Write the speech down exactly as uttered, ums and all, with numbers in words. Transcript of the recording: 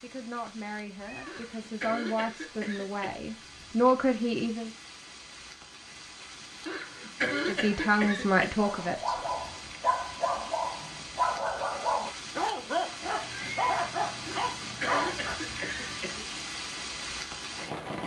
He could not marry her because his own wife stood in the way, nor could he even, as the tongues might talk of it.